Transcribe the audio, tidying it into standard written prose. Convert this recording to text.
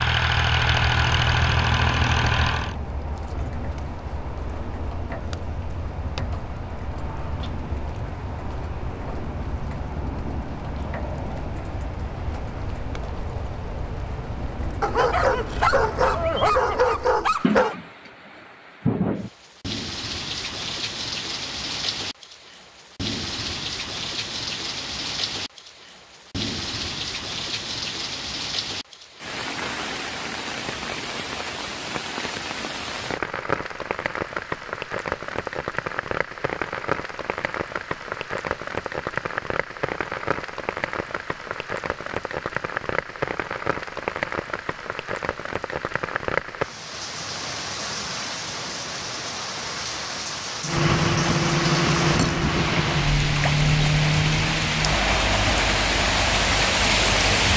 (no speech)